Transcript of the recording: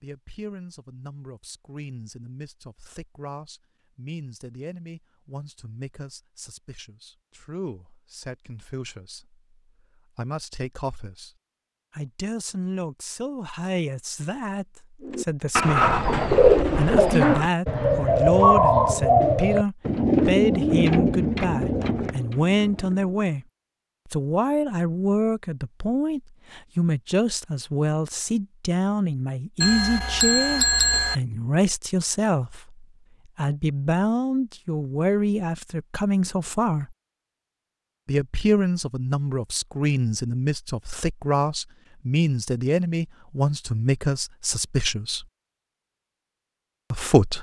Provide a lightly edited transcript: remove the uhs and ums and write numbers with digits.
The appearance of a number of screens in the midst of thick grass means that the enemy wants to make us suspicious. "True," said Confucius. "I must take office." "I daresn't look so high as that," said the smith. And after that, our Lord and St. Peter bade him goodbye and went on their way. "So while I work at the point, you may just as well sit down in my easy chair and rest yourself. I'll be bound you're weary after coming so far." The appearance of a number of screens in the midst of thick grass means that the enemy wants to make us suspicious. A foot.